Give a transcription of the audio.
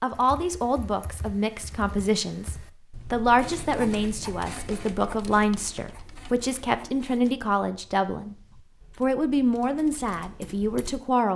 Of all these old books of mixed compositions, the largest that remains to us is the Book of Leinster, which is kept in Trinity College, Dublin. For it would be more than sad if you were to quarrel